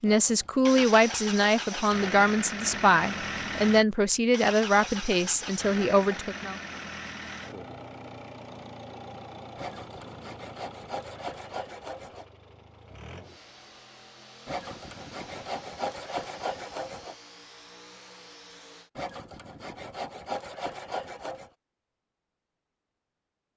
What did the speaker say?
Nessus coolly wiped his knife upon the garments of the spy, and then proceeded at a rapid pace until he overtook Malchus.